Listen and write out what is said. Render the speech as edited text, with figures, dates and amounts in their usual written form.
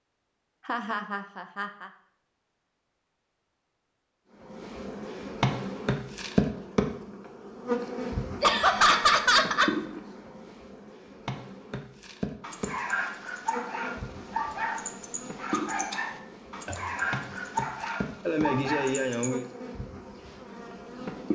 Ha ha ha ha ha ha. Ela me guisa aí, ayang.